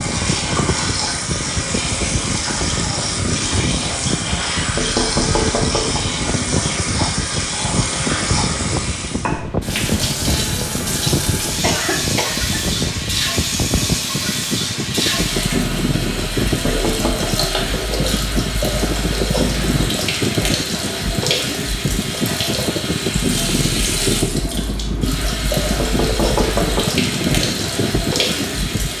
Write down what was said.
(no speech)